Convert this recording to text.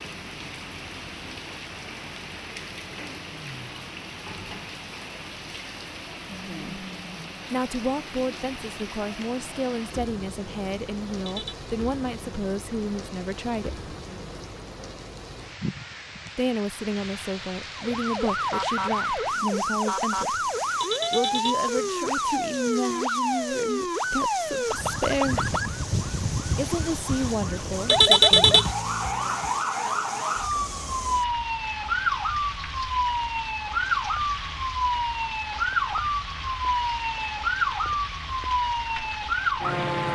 Now, to walk board fences requires more skill and steadiness of head and heel than one might suppose who has never tried it. Diana was sitting on the sofa, reading a book that she dropped when the callers entered. Well, did you ever try to imagine you were in depths of despair? Isn't the sea wonderful?